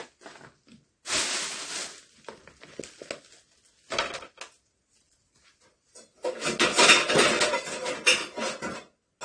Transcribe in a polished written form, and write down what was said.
(no speech)